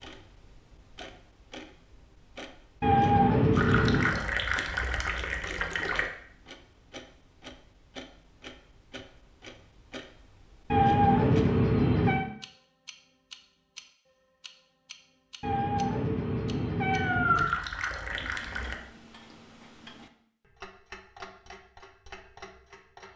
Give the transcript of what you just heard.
(no speech)